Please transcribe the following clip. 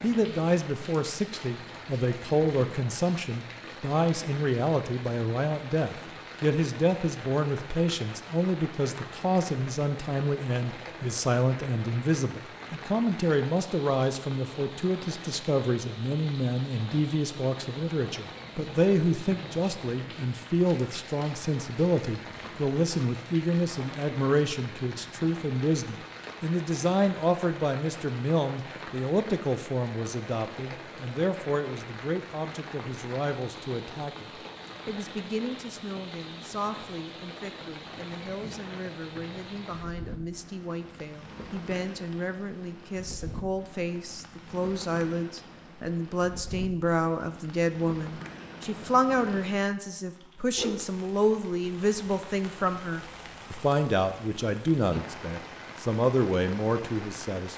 He that dies before 60 of a cold or consumption dies in reality by a violent death, yet his death is borne with patience only because the cause of his untimely end is silent and invisible. The commentary must arise from the fortuitous discoveries of many men in devious walks of literature, but they who think justly and feel with strong sensibility will listen with eagerness and admiration to its truth and wisdom. In the design offered by Mr. Milne, the elliptical form was adopted, and therefore it was the great object of his rivals to attack it. It was beginning to snow again, softly and thickly, and the hills and river were hidden behind a misty white veil. He bent and reverently kissed the cold face, the closed eyelids, and the blood-stained brow of the dead woman. She flung out her hands as if pushing some loathly, invisible thing from her. To find out, which I do not expect, some other way more to his satisfaction.